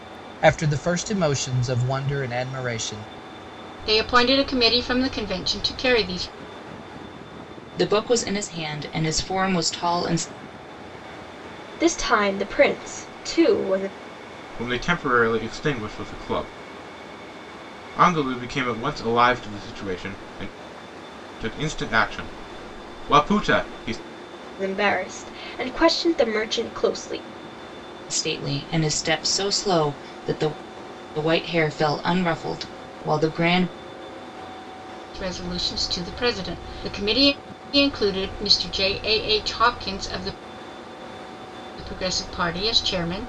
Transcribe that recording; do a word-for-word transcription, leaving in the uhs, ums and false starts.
After the first emotions of wonder and admiration, they appointed a committee from the convention to carry these. The book was in his hand, and his form was tall and... This time the prince, too, was a... whom they temporarily extinguished with a club. Angelou became at once alive to the situation, and took instant action. Wapoota! He was embarrassed, and questioned the merchant closely. Stately, and his step so slow that the, the white hair fell unruffled, while the grand resolutions to the president. The committee included Mister J A H Hopkins of the Progressive Party as chairman,